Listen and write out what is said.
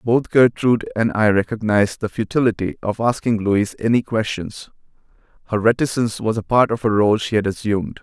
Both Gertrude and I recognized the futility of asking Louise any questions. Her reticence was a part of a role she had assumed.